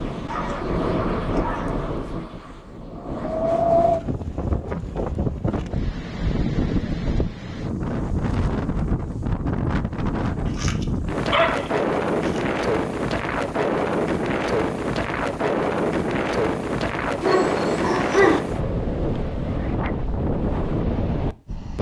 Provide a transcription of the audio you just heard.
(no speech)